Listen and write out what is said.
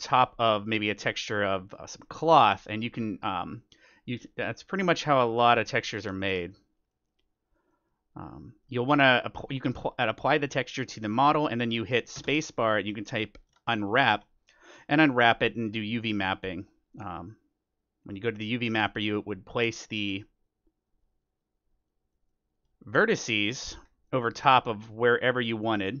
top of maybe a texture of some cloth, and you can that's pretty much how a lot of textures are made. You'll want to apply the texture to the model, and then you hit spacebar and you can type unwrap and unwrap it and do UV mapping. When you go to the UV mapper, you would place the vertices over top of wherever you wanted.